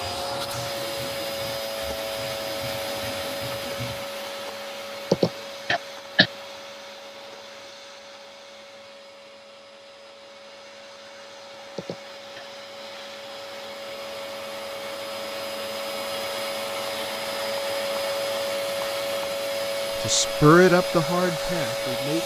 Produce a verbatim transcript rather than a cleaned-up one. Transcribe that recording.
To spur it up the hard path with Nate